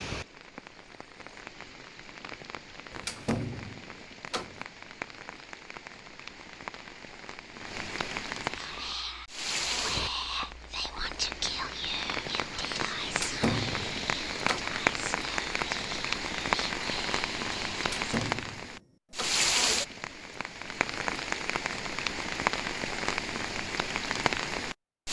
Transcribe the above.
(no speech)